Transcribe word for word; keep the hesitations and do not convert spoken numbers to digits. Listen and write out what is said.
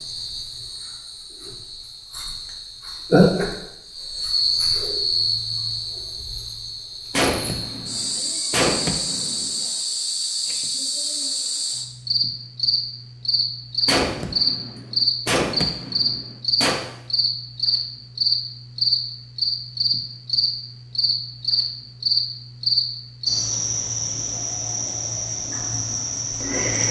(no speech)